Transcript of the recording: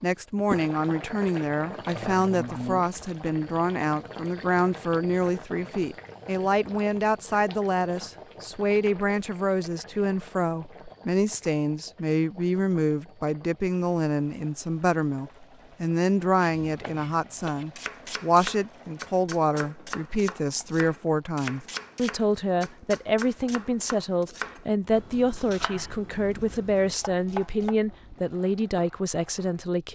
Next morning, on returning there, I found that the frost had been drawn out from the ground for nearly 3 feet. A light wind outside the lattice swayed a branch of roses to and fro. Many stains may be removed by dipping the linen in some buttermilk, and then drying it in a hot sun. Wash it in cold water. Repeat this 3 or 4 times. We told her that everything had been settled, and that the authorities concurred with the barrister in the opinion that Lady Dyke was accidentally killed.